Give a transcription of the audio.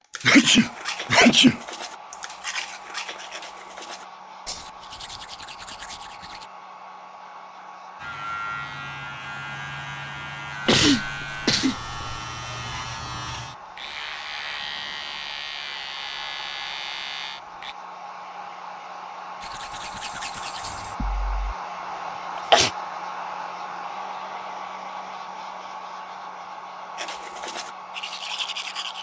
Thank you. Thank you.